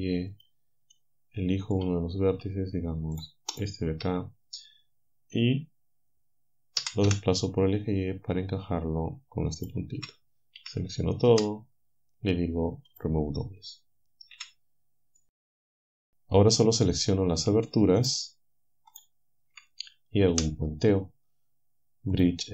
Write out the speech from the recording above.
y elijo uno de los vértices, digamos este de acá, y lo desplazo por el eje Y para encajarlo con este puntito. Selecciono todo, le digo Remove Dobles. Ahora solo selecciono las aberturas y hago un puenteo. Bridge